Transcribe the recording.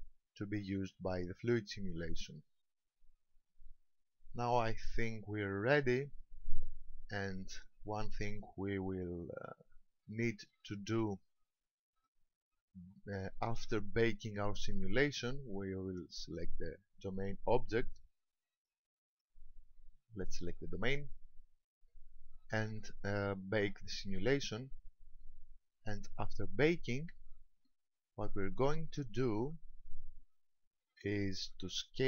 to be used by the fluid simulation. Now I think we're ready, and one thing we will need to do after baking our simulation, we will select the domain object. Let's select the domain and bake the simulation. And after baking, what we're going to do is to scale